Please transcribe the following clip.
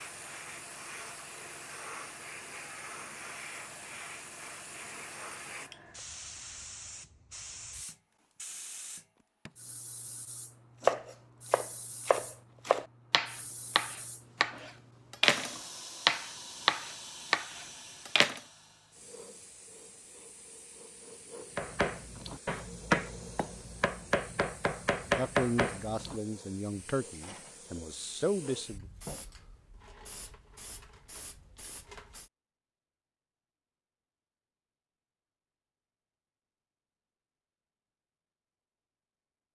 Ducklings, goslings, and young turkeys, and was so disagreeable.